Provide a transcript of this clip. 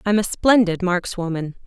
I'm a splendid markswoman.